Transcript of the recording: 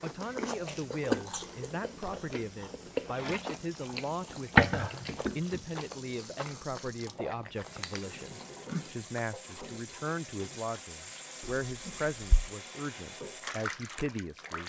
Autonomy of the will is that property of it by which it is a law to itself, independently of any property of the objects of volition. His master to return to his lodging, where his presence was urgent, as he piteously